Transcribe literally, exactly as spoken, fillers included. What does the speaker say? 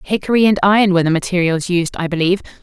Hickory and iron were the materials used, I believe,